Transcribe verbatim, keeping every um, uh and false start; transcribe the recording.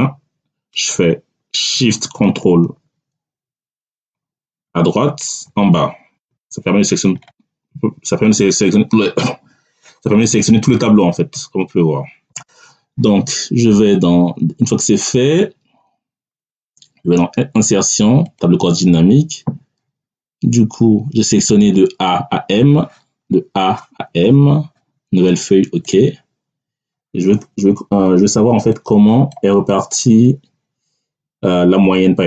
je fais Shift contrôle à droite, en bas. Ça permet de sélectionner, ça permet de sélectionner, tous les, ça permet de sélectionner tous les tableaux, en fait, comme on peut voir. Donc, je vais dans, une fois que c'est fait, je vais dans Insertion, tableau coordinate dynamique. Du coup, j'ai sélectionné de A à M, de A à M, nouvelle feuille, OK. Et je veux, je veux, euh, je veux savoir en fait comment est repartie euh, la moyenne, par